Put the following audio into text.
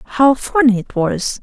How funny it was!